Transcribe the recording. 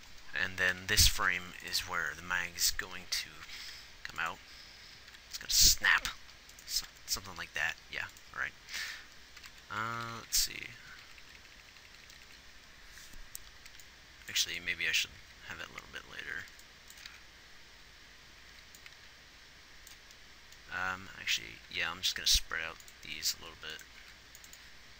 And then this frame is where the mag is going to come out. It's going to snap. Something like that. Yeah, alright. Let's see. Actually, maybe I should have that a little bit later. Actually, yeah, I'm just going to spread out these a little bit.